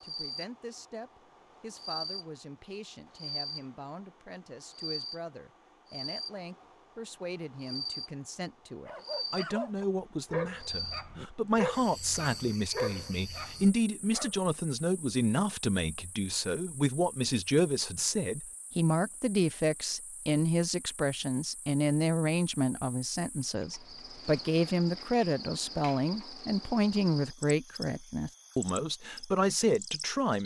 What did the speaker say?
To prevent this step, his father was impatient to have him bound apprentice to his brother, and at length persuaded him to consent to it. I don't know what was the matter, but my heart sadly misgave me. Indeed, Mr. Jonathan's note was enough to make it do so, with what Mrs. Jervis had said. He marked the defects in his expressions and in the arrangement of his sentences, but gave him the credit of spelling and pointing with great correctness. Almost, but I said to try